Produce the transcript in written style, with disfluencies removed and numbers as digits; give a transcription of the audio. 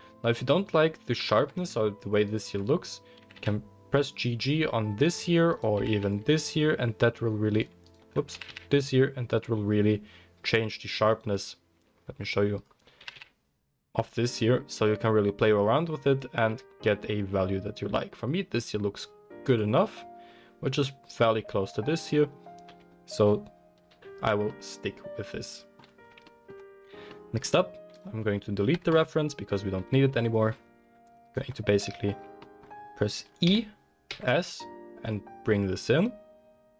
Now if you don't like the sharpness or the way this here looks, you can press GG on this here or even this here, and that will really, oops, this here, and that will really change the sharpness. Let me show you of this here, so you can really play around with it and get a value that you like. For me, this here looks good enough, which is fairly close to this here, so I will stick with this. Next up, I'm going to delete the reference because we don't need it anymore. I'm going to basically press E, S, and bring this in.